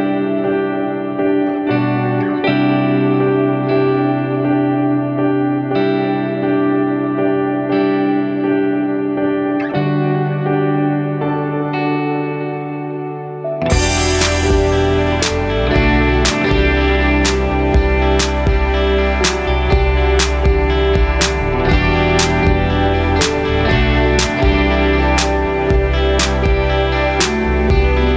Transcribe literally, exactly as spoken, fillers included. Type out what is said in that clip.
(no speech)